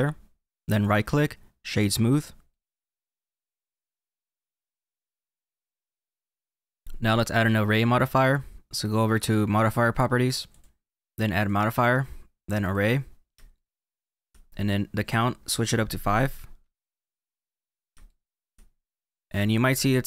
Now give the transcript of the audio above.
then right click, Shade Smooth. Now let's add an array modifier. So go over to modifier properties, then add modifier, then array, and then the count, switch it up to 5. And you might see it's